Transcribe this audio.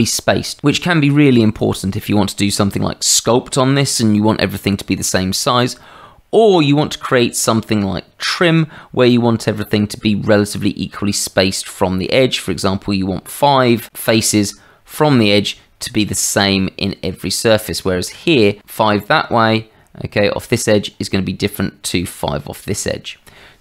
spaced, which can be really important if you want to do something like sculpt on this and you want everything to be the same size, or you want to create something like trim where you want everything to be relatively equally spaced from the edge. For example, you want 5 faces from the edge to be the same in every surface, whereas here 5 that way, okay, off this edge is going to be different to 5 off this edge.